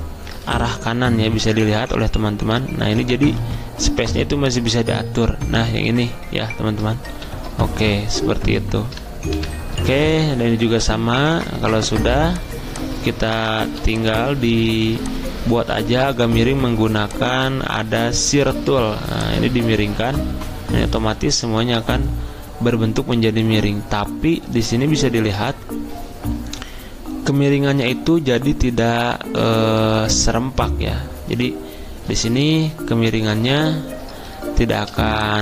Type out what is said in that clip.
arah kanan ya, bisa dilihat oleh teman-teman. Nah ini jadi space-nya itu masih bisa diatur. Nah yang ini ya teman-teman. Oke, seperti itu. Oke, dan ini juga sama. Kalau sudah, kita tinggal dibuat aja agak miring menggunakan ada shear tool. Nah ini dimiringkan, ini otomatis semuanya akan berbentuk menjadi miring. Tapi di sini bisa dilihat kemiringannya itu jadi tidak serempak ya. Jadi di sini kemiringannya tidak akan